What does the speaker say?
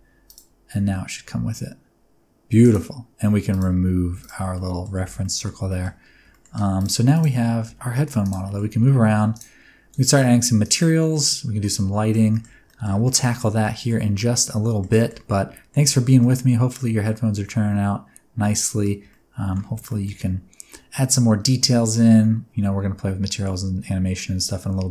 And now it should come with it. Beautiful. And we can remove our little reference circle there. So now we have our headphone model that we can move around. We can start adding some materials. We can do some lighting. We'll tackle that here in just a little bit, but thanks for being with me. Hopefully your headphones are turning out nicely. Hopefully you can add some more details in. You know, we're going to play with materials and animation and stuff in a little bit.